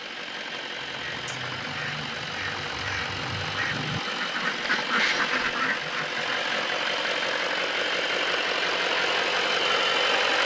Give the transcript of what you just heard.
(no speech)